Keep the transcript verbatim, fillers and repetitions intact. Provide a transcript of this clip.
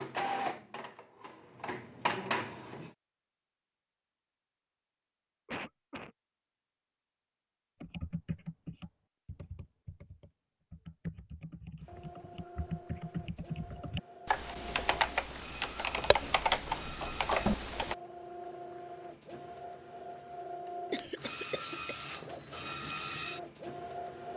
(no speech)